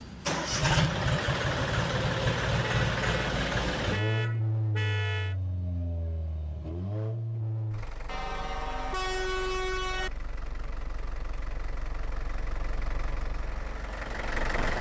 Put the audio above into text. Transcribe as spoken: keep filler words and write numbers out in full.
(no speech)